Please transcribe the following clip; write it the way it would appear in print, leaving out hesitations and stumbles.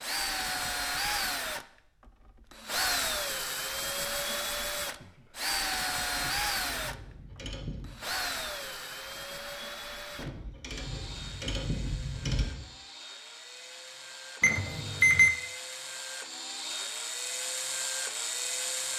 (no speech)